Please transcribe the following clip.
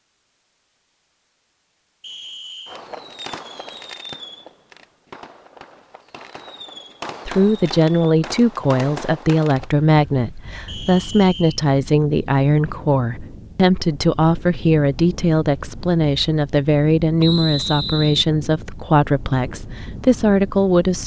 through the generally two coils of the electromagnet, thus magnetizing the iron core. Attempted to offer here a detailed explanation of the varied and numerous operations of the quadruplex, this article would assume